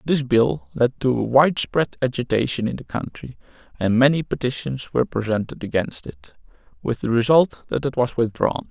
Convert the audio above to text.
This bill led to widespread agitation in the country, and many petitions were presented against it, with the result that it was withdrawn.